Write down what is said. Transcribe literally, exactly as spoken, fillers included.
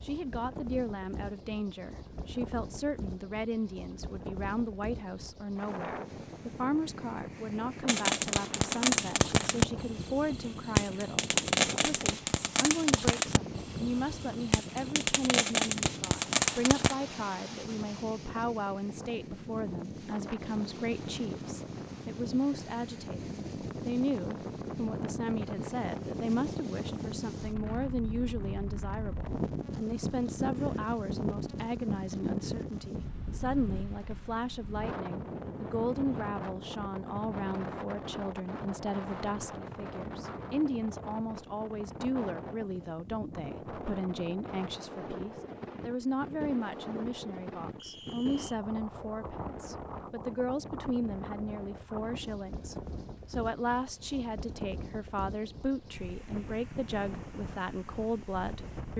She had got the deer lamb out of danger. She felt certain the Red Indians would be round the White House or nowhere. The farmer's cart would not come back till after sunset, so she could afford to cry a little. "Listen, I'm going to break something, and you must let me have every penny of money you've got. Bring up thy tribe, that we may hold pow wow in state before them, as becomes great chiefs." It was most agitating. They knew, from what the Samnite had said, that they must have wished for something more than usually undesirable, and they spent several hours in most agonizing uncertainty. Suddenly, like a flash of lightning, the golden gravel shone all round the four children instead of the dusky figures. "Indians almost always do lurk, really though, don't they?" put in Jane, anxious for peace. There was not very much in the missionary box, only seven and fourpence, but the girls between them had nearly four shillings. So at last she had to take her father's boot tree and break the jug with that in cold blood.